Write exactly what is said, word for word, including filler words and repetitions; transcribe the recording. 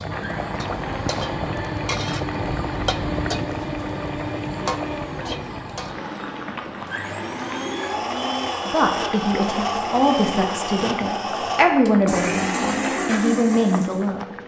But if you attack all the sets together, everyone advances, and he remains alone.